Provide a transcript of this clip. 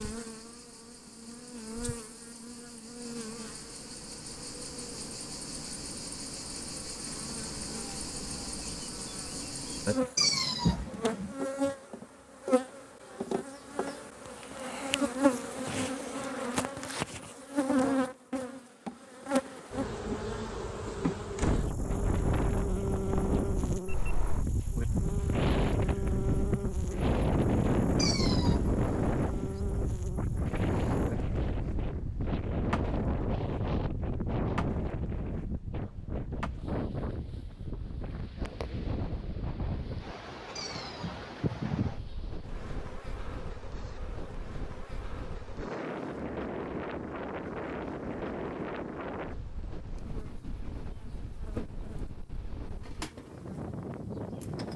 (no speech)